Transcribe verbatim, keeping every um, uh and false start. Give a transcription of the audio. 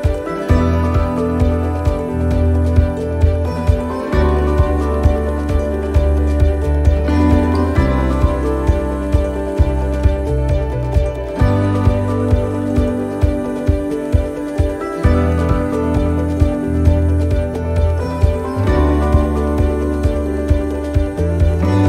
(no speech)